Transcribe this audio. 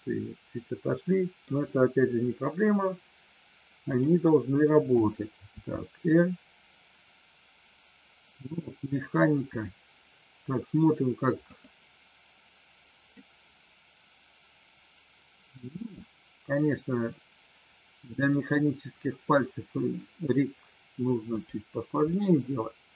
Это пошли. Но это опять же не проблема. Они должны работать. Так, R. Ну, механика. Так, смотрим, как. Конечно, для механических пальцев риг нужно чуть посложнее делать.